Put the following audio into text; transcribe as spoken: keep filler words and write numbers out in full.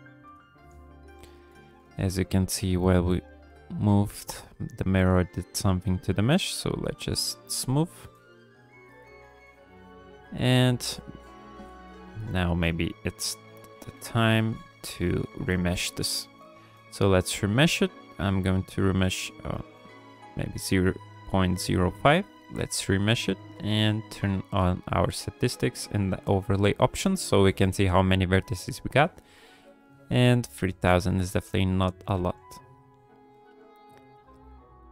As you can see, while we moved, the mirror did something to the mesh, so let's just smooth. And now maybe it's the time to remesh this. So let's remesh it. I'm going to remesh uh, maybe zero point zero five. Let's remesh it and turn on our statistics and the overlay options so we can see how many vertices we got. And three thousand is definitely not a lot.